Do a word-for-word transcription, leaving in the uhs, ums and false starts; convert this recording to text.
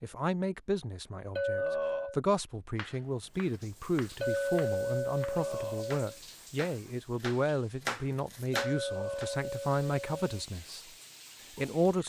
If I make business my object, the gospel preaching will speedily prove to be formal and unprofitable work. Yea, it will be well if it be not made use of to sanctify my covetousness. In order